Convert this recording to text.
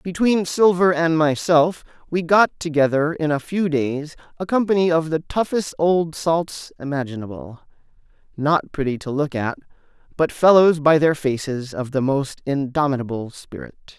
Between Silver and myself, we got together in a few days a company of the toughest old salts imaginable. Not pretty to look at, but fellows by their faces of the most indomitable spirit.